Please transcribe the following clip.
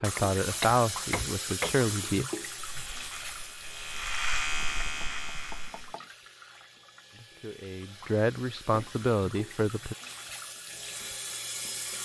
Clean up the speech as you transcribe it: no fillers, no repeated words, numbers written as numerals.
I thought it a fallacy, which would surely be to a dread responsibility for the